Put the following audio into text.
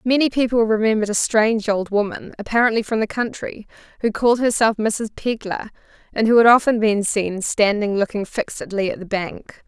Many people remembered a strange old woman, apparently from the country, who called herself Mrs. Pegler, and who had often been seen standing looking fixedly at the bank.